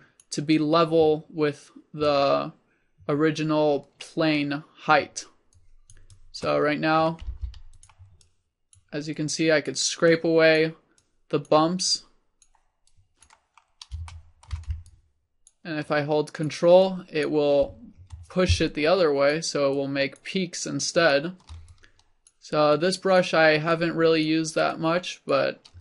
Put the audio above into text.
to be level with the original plane height. So right now, as you can see, I could scrape away the bumps. And if I hold Control, it will push it the other way, so it will make peaks instead. So this brush I haven't really used that much, but